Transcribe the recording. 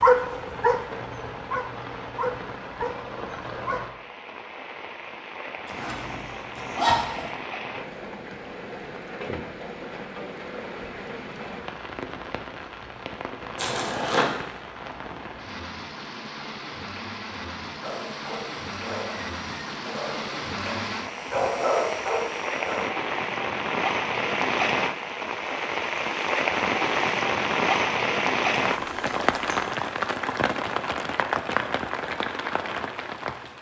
(no speech)